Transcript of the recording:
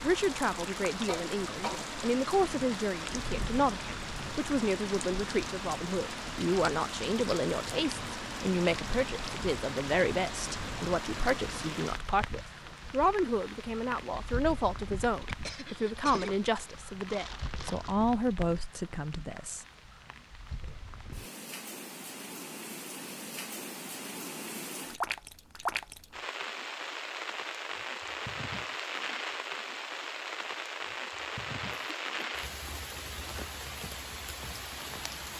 Richard travelled a great deal in England, and in the course of his journey he came to Nottingham, which was near the woodland retreat of Robin Hood. You are not changeable in your tastes. When you make a purchase, it is of the very best, and what you purchase you do not part with. Robin Hood became an outlaw through no fault of his own, but through the common injustice of the day. So all her boasts had come to this.